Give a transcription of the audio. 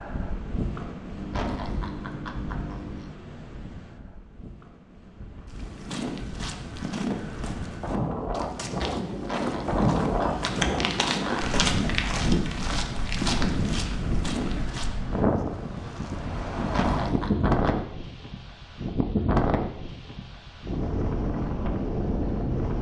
(no speech)